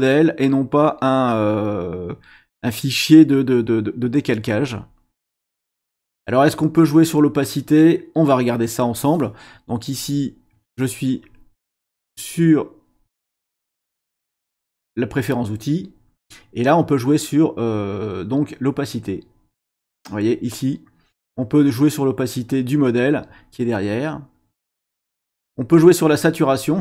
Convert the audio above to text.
modèle et non pas un fichier de décalcage. Alors est-ce qu'on peut jouer sur l'opacité? On va regarder ça ensemble. Donc ici, je suis sur la préférence outils. Et là, on peut jouer sur donc l'opacité. Vous voyez, ici, on peut jouer sur l'opacité du modèle qui est derrière. On peut jouer sur la saturation.